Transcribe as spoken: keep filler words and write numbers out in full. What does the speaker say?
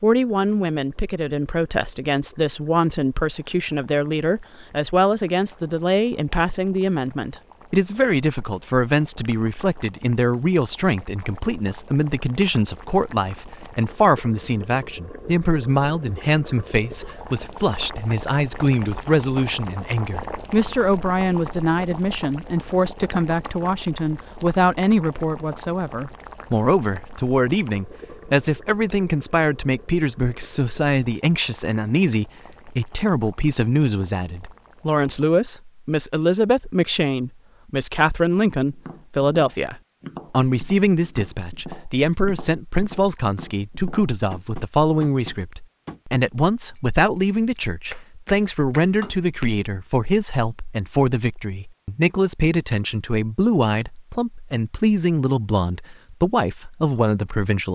forty-one women picketed in protest against this wanton persecution of their leader, as well as against the delay in passing the amendment. It is very difficult for events to be reflected in their real strength and completeness amid the conditions of court life and far from the scene of action. The emperor's mild and handsome face was flushed and his eyes gleamed with resolution and anger. Mister O'Brien was denied admission and forced to come back to Washington without any report whatsoever. Moreover, toward evening, as if everything conspired to make Petersburg society anxious and uneasy, a terrible piece of news was added. Lawrence Lewis, Miss Elizabeth McShane, Miss Catherine Lincoln, Philadelphia. On receiving this dispatch, the emperor sent Prince Volkonsky to Kutuzov with the following rescript. And at once, without leaving the church, thanks were rendered to the Creator for his help and for the victory. Nicholas paid attention to a blue-eyed, plump, and pleasing little blonde, the wife of one of the provincial